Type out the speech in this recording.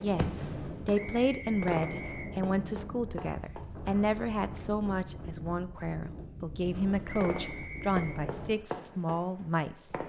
Yes, they played and read and went to school together, and never had so much as one quarrel, but gave him a coach drawn by six small mice.